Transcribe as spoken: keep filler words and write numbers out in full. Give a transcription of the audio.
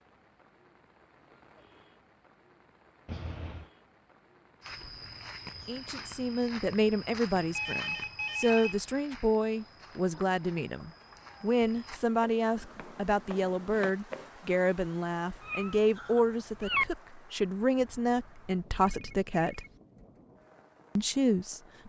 Ancient seaman that made him everybody's friend. So the strange boy was glad to meet him. When somebody asked about the yellow bird, Garabin laughed and gave orders that the cook should wring its neck and toss it to the cat. And choose